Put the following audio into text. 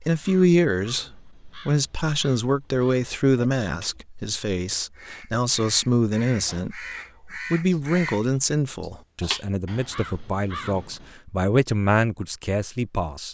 In a few years, when his passions worked their way through the mask, his face, now so smooth and innocent, would be wrinkled and sinful, and in the midst of a pile of rocks by which a man could scarcely pass.